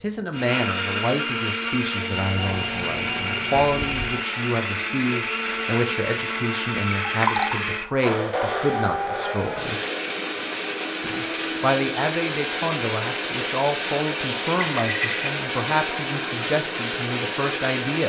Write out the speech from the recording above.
'Tis in a manner the life of your species that I long to write, and the qualities which you have received, and which your education and your habits could deprave, but could not destroy. By the Abbé de Condillac, which all fully confirmed my system, and perhaps even suggested to me the first idea